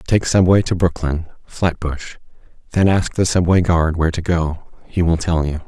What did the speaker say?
Take subway to Brooklyn, Flatbush. Then ask the subway guard where to go. He will tell you.